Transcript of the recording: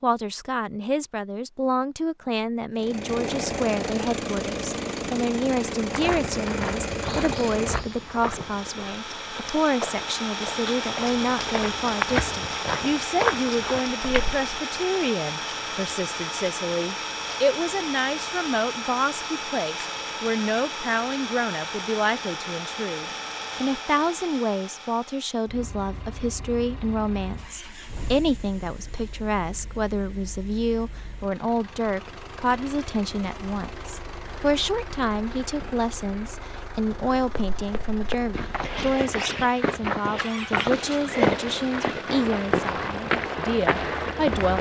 Walter Scott and his brothers belonged to a clan that made Georgia Square their headquarters, and their nearest and dearest enemies were the boys of the Cross Causeway, a poorer section of the city that lay not very far distant. "You said you were going to be a Presbyterian," persisted Cicely. It was a nice, remote, bosky place where no prowling grown-up would be likely to intrude. In 1,000 ways, Walter showed his love of history and romance. Anything that was picturesque, whether it was a view or an old dirk, caught his attention at once. For a short time, he took lessons in oil painting from a German. Stories of sprites and goblins, of witches and magicians were eagerly celebrated. "Dia, I dwell